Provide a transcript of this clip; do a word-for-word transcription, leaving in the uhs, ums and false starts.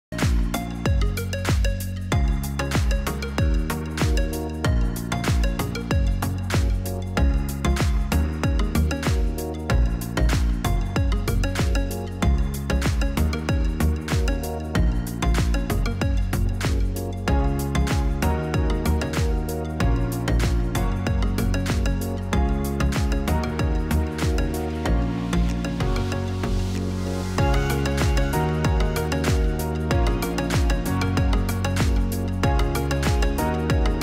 (no speech)